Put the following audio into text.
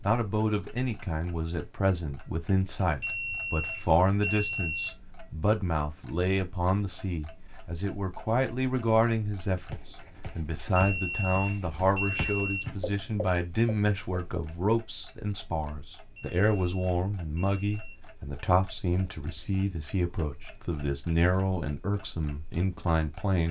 Not a boat of any kind was at present within sight, but far in the distance Budmouth lay upon the sea, as it were quietly regarding his efforts, and beside the town the harbor showed its position by a dim meshwork of ropes and spars. The air was warm and muggy, and the top seemed to recede as he approached. Through this narrow and irksome inclined plane